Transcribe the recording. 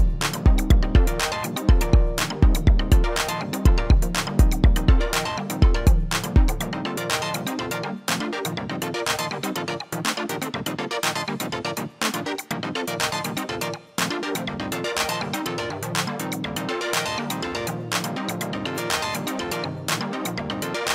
(no speech)